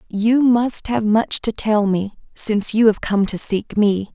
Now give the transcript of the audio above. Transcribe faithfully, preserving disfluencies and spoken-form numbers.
You must have much to tell me, since you have come to seek me.